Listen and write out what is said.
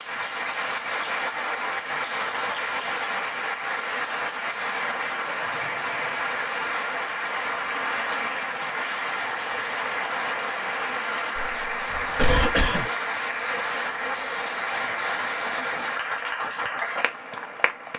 (no speech)